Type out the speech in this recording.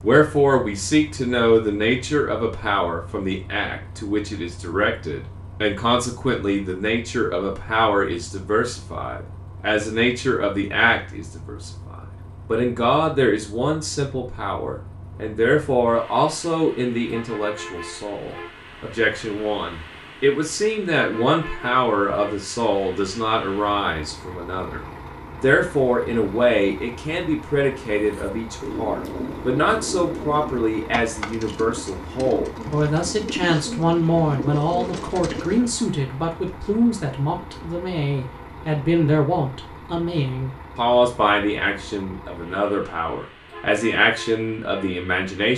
Wherefore we seek to know the nature of a power from the act to which it is directed, and consequently the nature of a power is diversified, as the nature of the act is diversified. But in God there is one simple power, and therefore also in the intellectual soul. Objection 1. It would seem that one power of the soul does not arise from another. Therefore, in a way, it can be predicated of each part, but not so properly as the universal whole. For thus it chanced one morn, when all the court green-suited, but with plumes that mocked the May, had been their wont, a Maying. Caused by the action of another power, as the action of the imagination